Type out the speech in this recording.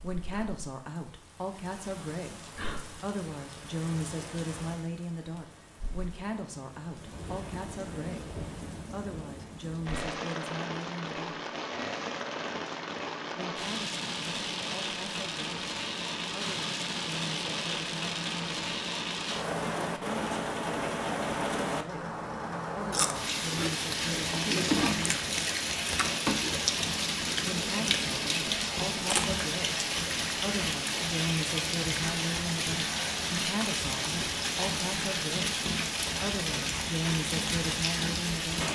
When candles are out, all cats are grey. Otherwise, Joan is as good as my lady in the dark. When candles are out, all cats are grey. Otherwise, Joan is as good as my lady in the dark. When candles are out, all cats are grey. Otherwise, Joan is as good as my lady in the dark. Otherwise, Joan is as good as my lady in the dark. When candles are out, all cats are grey. Otherwise, Joan is as good as my lady in the dark. When candles are out, all cats are grey. Otherwise, Joan is as good as my lady in the dark.